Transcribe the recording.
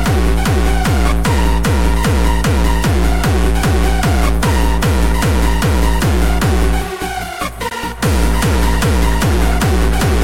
(no speech)